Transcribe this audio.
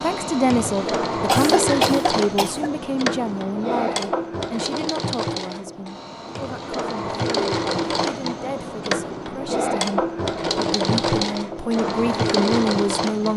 Thanks to Denisov, the conversation at table soon became general and lively, and she did not talk to her husband, for that coffin even dead figure so precious to him, but the weeping and poignant grief of the morning was no longer